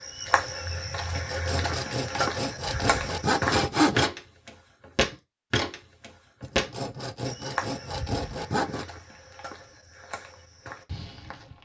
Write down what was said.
(no speech)